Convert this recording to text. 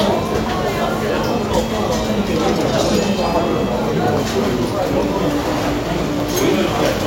(no speech)